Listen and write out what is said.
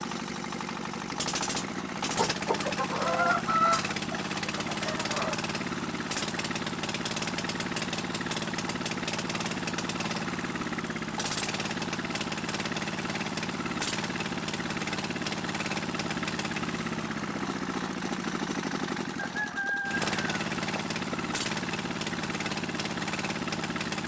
(no speech)